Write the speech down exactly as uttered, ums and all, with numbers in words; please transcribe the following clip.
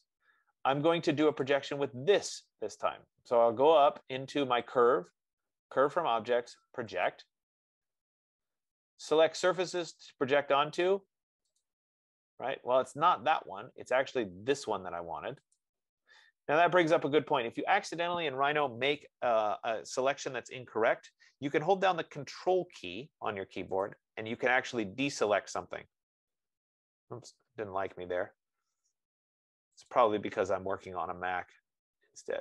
I'm going to do a projection with this this time. So I'll go up into my curve, curve from objects, project, select surfaces to project onto, right? Well, it's not that one. It's actually this one that I wanted. Now that brings up a good point. If you accidentally in Rhino make a, a selection that's incorrect, you can hold down the control key on your keyboard and you can actually deselect something. Oops, didn't like me there. It's probably because I'm working on a Mac instead.